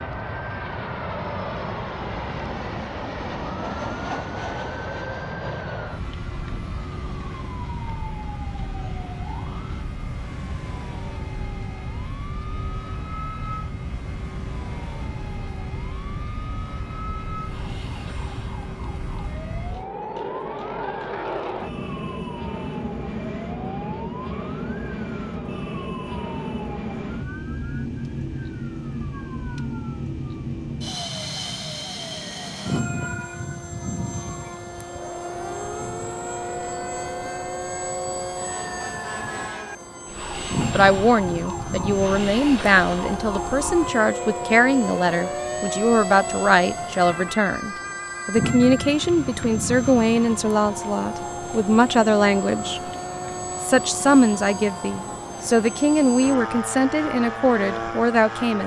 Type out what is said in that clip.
But I warn you that you will remain bound until the person charged with carrying the letter which you are about to write shall have returned. For the communication between Sir Gawain and Sir Launcelot, with much other language, such summons I give thee. So the king and we were consented and accorded, or thou camest.